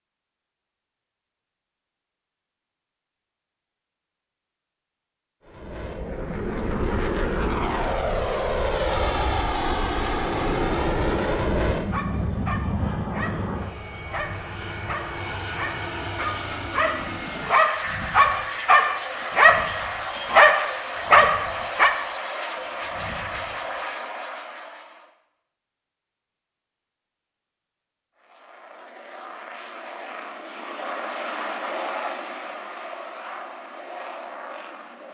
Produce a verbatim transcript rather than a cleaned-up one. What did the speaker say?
(no speech)